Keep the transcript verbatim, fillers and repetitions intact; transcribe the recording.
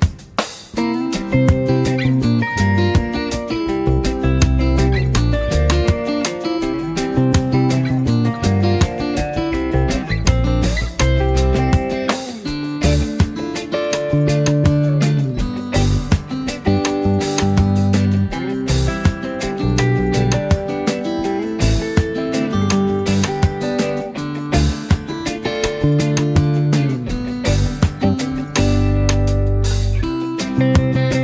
(no speech)